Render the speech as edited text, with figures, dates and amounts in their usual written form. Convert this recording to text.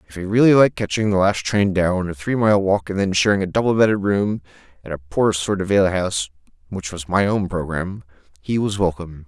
If you really like catching the last train down, a 3-mile walk, and then sharing a double-bedded room at a poor sort of ale house, which was my own program, he was welcome.